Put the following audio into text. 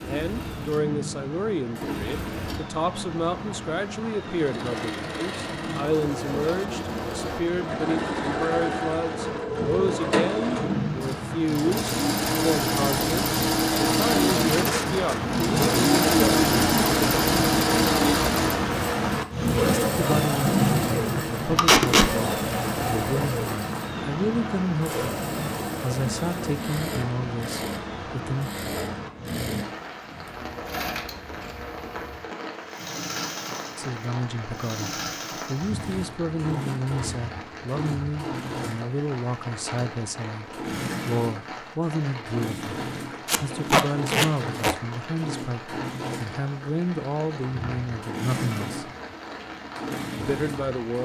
and during the Silurian period, the tops of mountains gradually appeared above the waves, islands emerged, disappeared beneath temporary floods, rose again, were fused, formed continents, and finally the Earth's geography. I really couldn't help it. As I sat taking in all this, says damaging Picard. We used to use perfectly when he said, lovingly, and a little walker side by side. Lord, wasn't it beautiful? Mr. Picard smiled at us from behind his pipe, and had rained all the evening and did nothing else. Bittered by the war